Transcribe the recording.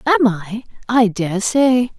Am I? I dare say.